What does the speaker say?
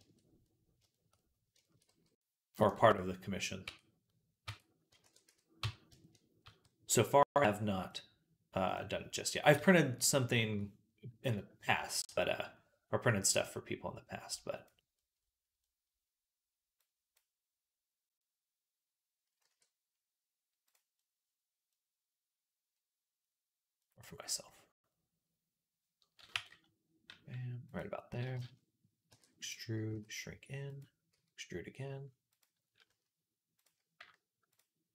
or part of the commission. So far, I have not done it just yet. I've printed something in the past, but or printed stuff for people in the past, but or for myself. Bam, right about there. Extrude, shrink in, extrude again.